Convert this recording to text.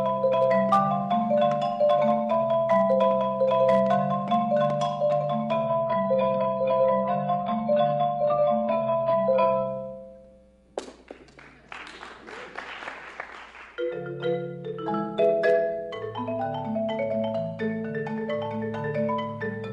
(no speech)